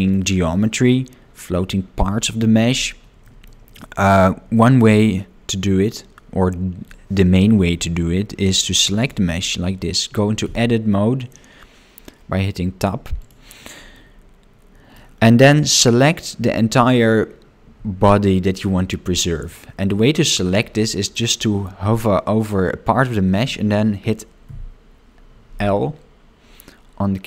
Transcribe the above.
geometry, floating parts of the mesh. One way to do it, or the main way to do it, is to select the mesh like this. Go into edit mode by hitting tab, and then select the entire body that you want to preserve. And the way to select this is just to hover over a part of the mesh and then hit L on the